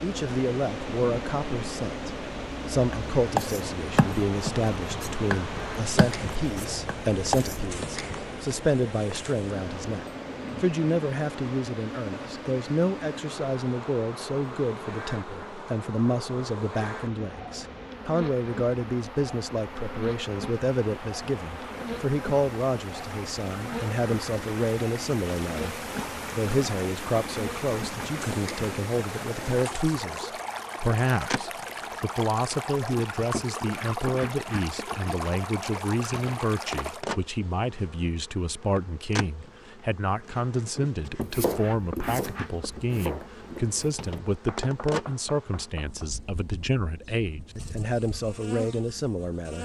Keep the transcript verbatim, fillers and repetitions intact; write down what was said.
Each of the elect wore a copper cent, some occult association being established between a cent apiece and a centipedes, suspended by a string round his neck. Should you never have to use it in earnest, there's no exercise in the world so good for the temper and for the muscles of the back and legs. Conway regarded these business-like preparations with evident misgiving, for he called Rogers to his side and had himself arrayed in a similar manner, though his hair was cropped so close that you couldn't have taken hold of it with a pair of tweezers. Perhaps the philosopher who addresses the Emperor of the East in the language of reason and virtue, which he might have used to a Spartan king, had not condescended to form a practicable scheme consistent with the temper and circumstances of a degenerate age, and had himself arrayed in a similar manner.